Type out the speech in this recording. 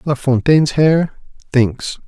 La Fontaine's hair thinks.